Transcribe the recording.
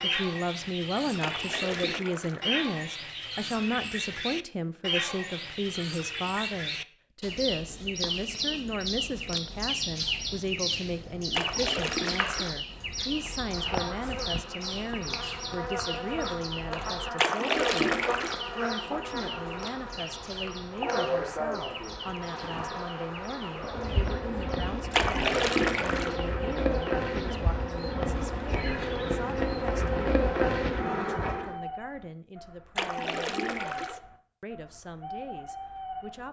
If he loves me well enough to show that he is in earnest, I shall not disappoint him for the sake of pleasing his father." To this neither Mr. nor Mrs. Boncassen was able to make any efficient answer. These signs were manifest to Mary, were disagreeably manifest to Sylvia, were unfortunately manifest to Lady Mabel herself. On that last Monday morning they were in the grounds together, and Lady Aylmer, who was walking with Mrs. Fairfax, saw them pass through the yard which led from the garden into the Priory ruins, at the rate of some days, which